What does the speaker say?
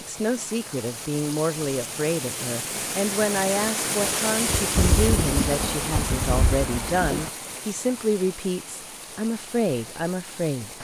It's no secret of being mortally afraid of her, and when I ask what harm she can do him that she hasn't already done, he simply repeats, "I'm afraid, I'm afraid."